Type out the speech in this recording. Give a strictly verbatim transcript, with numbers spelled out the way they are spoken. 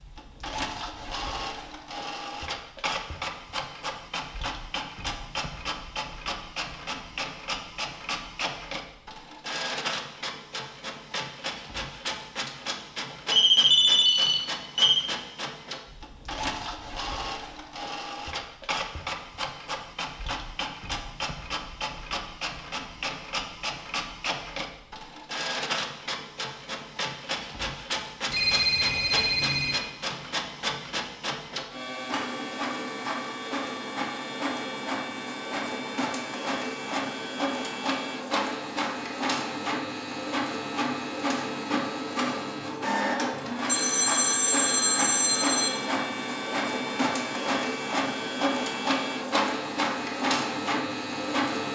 (no speech)